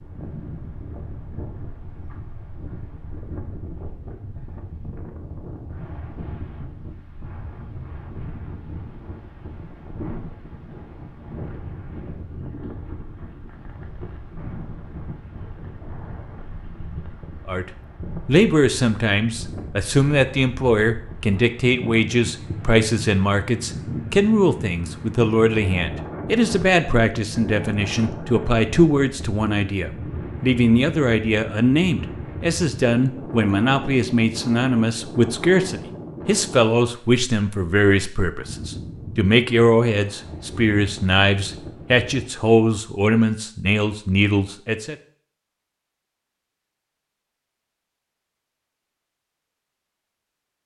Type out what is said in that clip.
Laborers sometimes, assuming that the employer can dictate wages, prices, and markets, can rule things with a lordly hand. It is a bad practice and definition to apply two words to one idea, leaving the other idea unnamed, as is done when monopoly is made synonymous with scarcity. His fellows wish them for various purposes: to make arrowheads, spears, knives, hatchets, hoes, ornaments, nails, needles, etc.